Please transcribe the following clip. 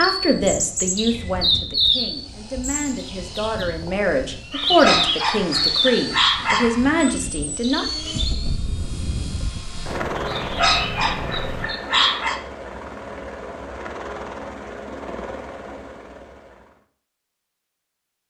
After this, the youth went to the king and demanded his daughter in marriage according to the king's decree, but his majesty did not.